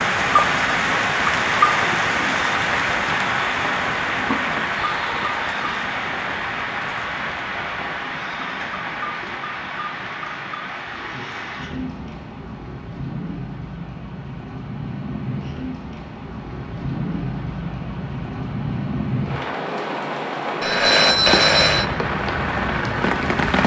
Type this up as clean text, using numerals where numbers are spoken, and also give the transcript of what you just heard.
(no speech)